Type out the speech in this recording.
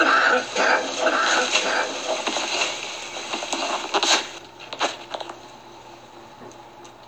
(no speech)